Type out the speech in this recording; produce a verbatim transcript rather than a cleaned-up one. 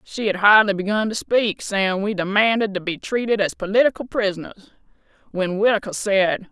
She had hardly begun to speak, saying we demanded to be treated as political prisoners, when Whitaker said,